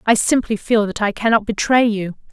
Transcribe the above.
I simply feel that I cannot betray you.